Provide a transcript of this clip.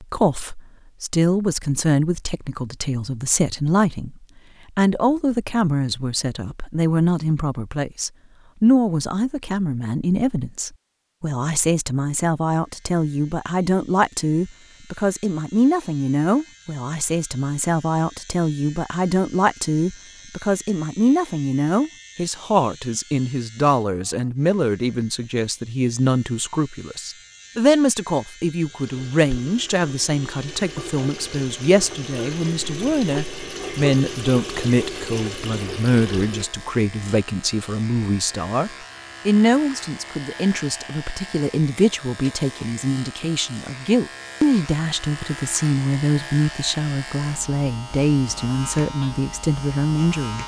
Koff still was concerned with technical details of the set and lighting, and although the cameras were set up, they were not in proper place, nor was either cameraman in evidence. "Well, I says to myself I ought to tell you, but I don't like to, because it might mean nothing, you know. Well, I says to myself I ought to tell you, but I don't like to, because it might mean nothing, you know." His heart is in his dollars, and Millard even suggests that he is none too scrupulous. "Then, Mr. Koff, if you could arrange to have the same cutter take the film exposed yesterday when Mr. Werner—" Men don't commit cold-blooded murder just to create a vacancy for a movie star. In no instance could the interest of a particular individual be taken as an indication of guilt. He dashed over to the scene where those beneath the shower of glass lay, dazed and uncertain of the extent of their own injury.